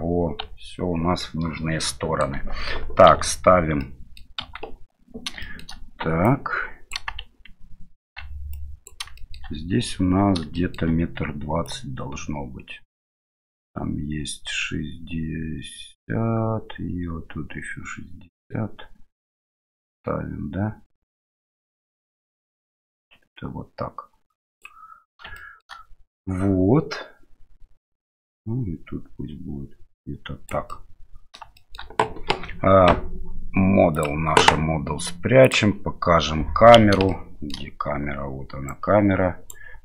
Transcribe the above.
О, все у нас в нужные стороны. Так, ставим. Так. Здесь у нас где-то 1,20 м должно быть. Там есть 60. И вот тут еще 60. Ставим, да? Это вот так. Вот. Ну и тут пусть будет где-то так. Модуль, наша модуль спрячем, покажем камеру. Где камера? Вот она, камера.